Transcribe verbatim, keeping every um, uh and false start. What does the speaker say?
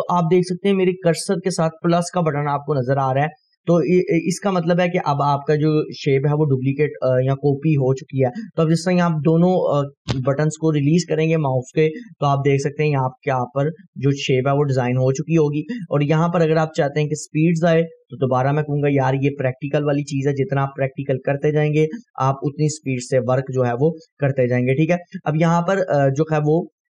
तो आप देख सकते हैं मेरे कर्सर के साथ प्लस का बटन आपको नजर आ रहा है, तो इसका मतलब है कि अब आपका जो शेप है वो डुप्लीकेट या कॉपी हो चुकी है। तो अब जिस तरह आप दोनों बटन्स को रिलीज करेंगे माउस के, तो आप देख सकते हैं यहाँ के यहाँ पर जो शेप है वो डिजाइन हो चुकी होगी। और यहाँ पर अगर आप चाहते हैं कि स्पीड्स आए तो दोबारा मैं कहूंगा यार ये प्रैक्टिकल वाली चीज है, जितना आप प्रैक्टिकल करते जाएंगे आप उतनी स्पीड से वर्क जो है वो करते जाएंगे, ठीक है। अब यहाँ पर जो है वो